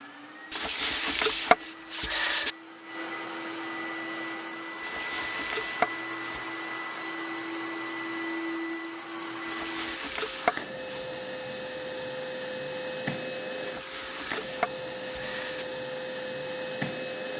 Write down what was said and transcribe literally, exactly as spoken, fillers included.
(no speech)